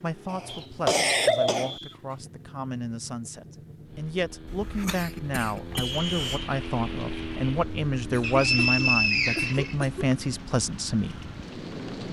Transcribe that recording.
My thoughts were pleasant as I walked across the common in the sunset. And yet, looking back now, I wonder what I thought of, and what image there was in my mind that could make my fancies pleasant to me.